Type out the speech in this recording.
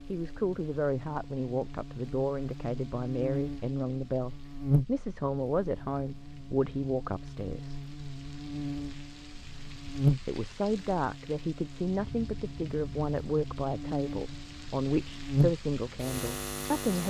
He was cool to the very heart when he walked up to the door indicated by Mary and rung the bell. Mrs. Helmer was at home. Would he walk upstairs? It was so dark that he could see nothing but the figure of one at work by a table, on which stood a single candle. Nothing had